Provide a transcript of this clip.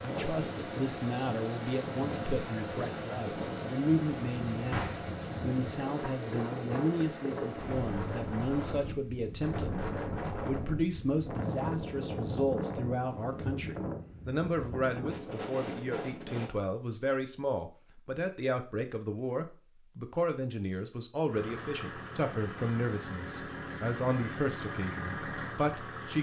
I trust that this matter will be at once put in the correct light, the movement made now, when the South has been erroneously informed that none such would be attempted, would produce most disastrous results throughout our country. The number of graduates before the year 1812 was very small, but at the outbreak of the war, the Corps of Engineers was already efficient, suffered from nervousness, as on the first occasion, but chiefly